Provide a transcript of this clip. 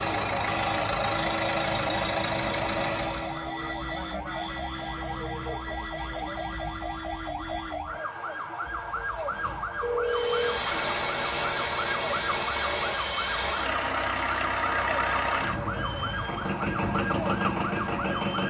(no speech)